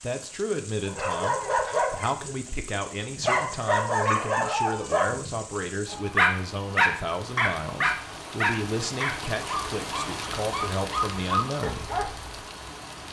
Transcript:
That's true, admitted Tom. How can we pick out any certain time when we can be sure that wireless operators within a zone of 1,000 miles will be listening to catch clicks which call for help from the unknown?